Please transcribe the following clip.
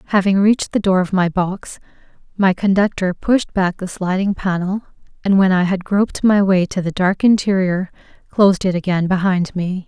Having reached the door of my box, my conductor pushed back the sliding panel, and when I had groped my way to the dark interior, closed it again behind me.